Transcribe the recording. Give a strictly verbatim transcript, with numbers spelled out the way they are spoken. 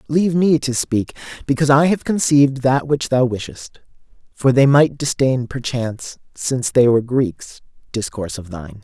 Leave me to speak, because I have conceived that which thou wishest. For they might disdain, perchance, since they were Greeks, discourse of thine.